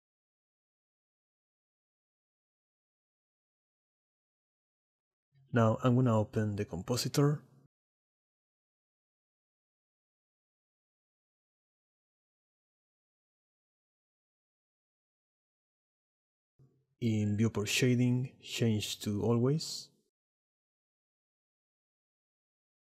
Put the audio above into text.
Now I'm gonna open the compositor. In viewport shading, change to always.